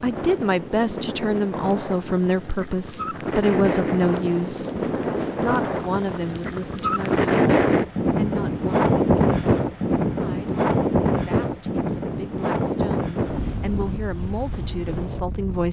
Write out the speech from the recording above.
I did my best to turn them also from their purpose, but it was of no use. Not one of them would listen to my words, and not one of them came back. They cried, "We see vast heaps of big black stones, and will hear a multitude of insulting voices."